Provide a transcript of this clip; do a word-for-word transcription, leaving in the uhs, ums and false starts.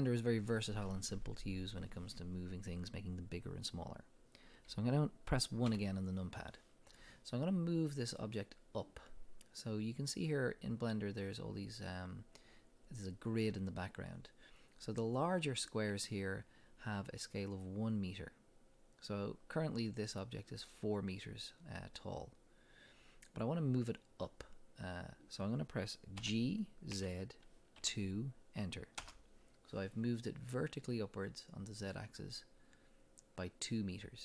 Blender is very versatile and simple to use when it comes to moving things, making them bigger and smaller. So I'm going to press one again on the numpad. So I'm going to move this object up. So you can see here in Blender there's all these, um, there's a grid in the background. So the larger squares here have a scale of one meter. So currently this object is four meters uh, tall. But I want to move it up. Uh, so I'm going to press G Z two, enter. So I've moved it vertically upwards on the Z axis by two meters.